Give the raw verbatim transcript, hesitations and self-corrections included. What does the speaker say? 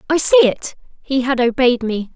I see it. He had obeyed me.